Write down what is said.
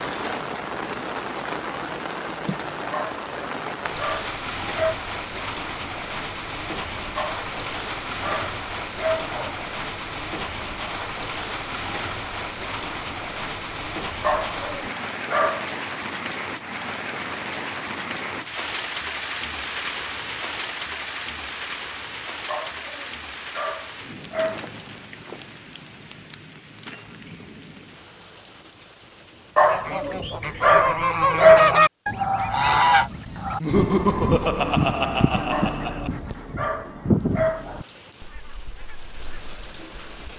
(no speech)